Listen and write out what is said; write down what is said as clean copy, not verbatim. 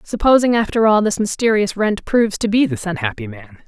Supposing, after all, this mysterious Rent proves to be this unhappy man.